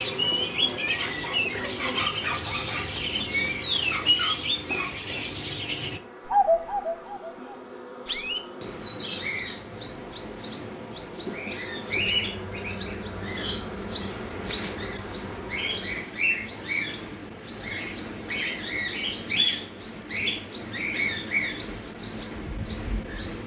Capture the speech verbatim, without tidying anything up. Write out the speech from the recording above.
(no speech)